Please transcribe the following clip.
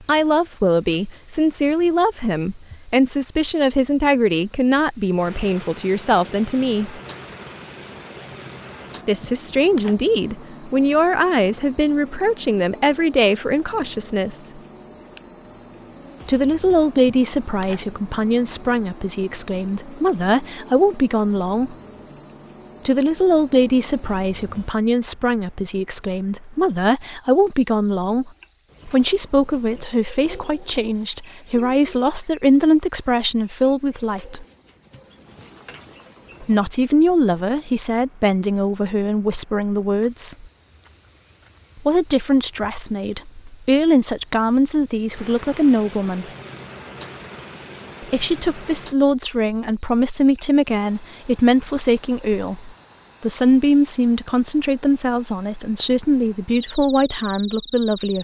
I love Willoughby, sincerely love him, and suspicion of his integrity cannot be more painful to yourself than to me. This is strange indeed, when your eyes have been reproaching them every day for incautiousness." To the little old lady's surprise, her companion sprang up as he exclaimed, "Mother, I won't be gone long." To the little old lady's surprise, her companion sprang up as he exclaimed, "Mother, I won't be gone long." When she spoke of it, her face quite changed, her eyes lost their indolent expression and filled with light. "Not even your lover?" he said, bending over her and whispering the words. What a difference dress made! Earl in such garments as these would look like a nobleman. If she took this lord's ring and promised to meet him again, it meant forsaking Earl. The sunbeams seemed to concentrate themselves on it, and certainly the beautiful white hand looked the lovelier